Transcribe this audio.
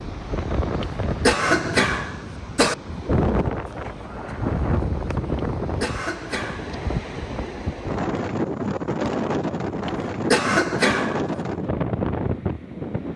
(no speech)